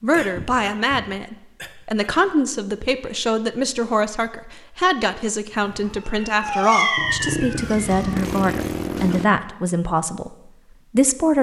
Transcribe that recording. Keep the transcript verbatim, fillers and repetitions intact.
Murder by a madman. And the contents of the paper showed that Mister Horace Harker had got his account into print after all. To speak to Cosette and her garter, and that was impossible. This bordered